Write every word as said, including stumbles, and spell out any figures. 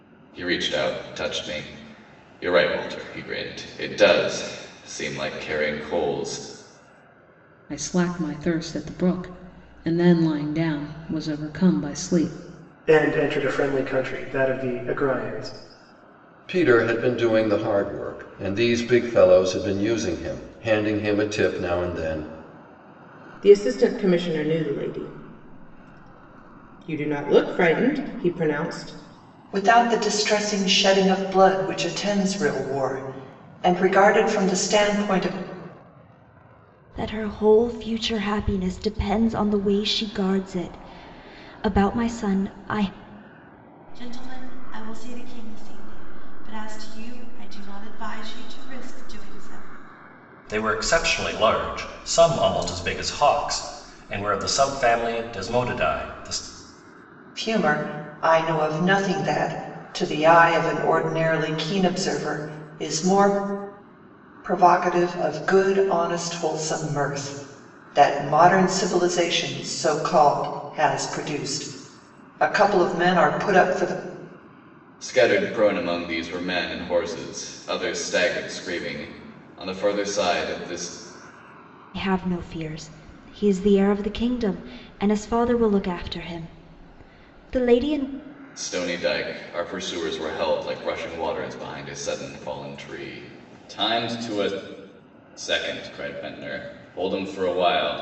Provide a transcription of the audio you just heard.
He reached out, touched me. You're right, Walter, he grinned. It does seem like carrying coals. I slacked my thirst at the brook, and then, lying down, was overcome by sleep. And entered a friendly country, that of the Agrians. Peter had been doing the hard work, and these big fellows had been using him, handing him a tip now and then. The assistant commissioner knew the lady. You do not look frightened, he pronounced. Without the distressing shedding of blood which attends real war, and regarded from the standpoint of that her whole future happiness depends on the way she guards it. About my son, I... Gentlemen, I will see the king this evening, but as to you, I do not advise you to risk doing so. They were exceptionally large, some almost as big as hawks, and were of the subfamily Desmodidae. The Humor, I know of nothing that, to the eye of an ordinarily keen observer, is more provocative of good, honest, wholesome mirth that modern civilization, so-called, has produced. A couple of men are put up for the... Scattered prone among these were men and horses, others staggered screaming. On the further side of this... I have no fears. He is the heir of the kingdom, and his father will look after him. The lady in... Stony Dyke, our pursuers were held like rushing waters behind a sudden fallen tree. Timed to a second, cried Pentner. Hold him for a while.